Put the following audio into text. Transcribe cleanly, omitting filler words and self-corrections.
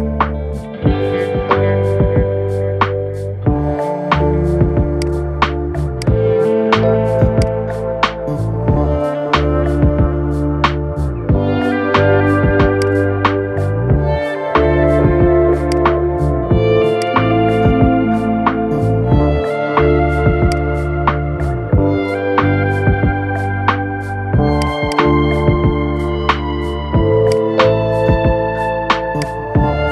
(no speech)